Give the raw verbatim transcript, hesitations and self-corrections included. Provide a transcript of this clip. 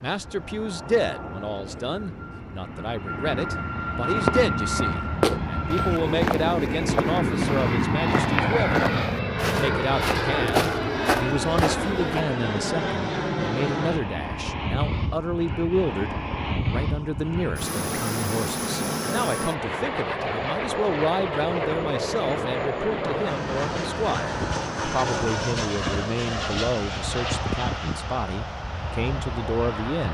Master Pew's dead when all's done. Not that I regret it, but he's dead, you see. And people will make it out against an officer of His Majesty's revenue. Take it out if you can. He was on his feet again in a second, and made another dash, now utterly bewildered, right under the nearest of the coming horses. Now I come to think of it, I might as well ride round there myself and report to him or my squire. Probably him who had remained below to search the captain's body came to the door of the inn